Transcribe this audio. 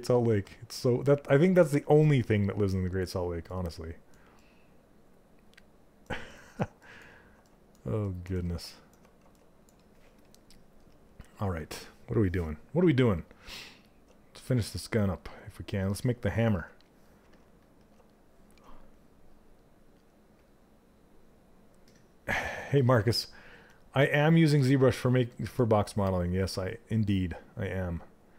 Salt Lake. It's so that I think that's the only thing that lives in the Great Salt Lake, honestly. Oh goodness. All right, what are we doing? What are we doing? Let's finish this gun up if we can. Let's make the hammer. Hey Marcus, I am using ZBrush for box modeling. Yes, indeed I am.